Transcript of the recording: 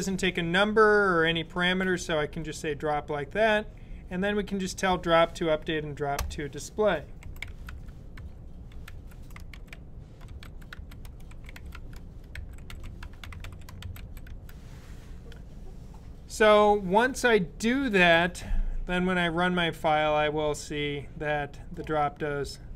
doesn't take a number or any parameters, so I can just say drop like that. And then we can just tell drop to update and drop to display. So once I do that, then when I run my file, I will see that the drop does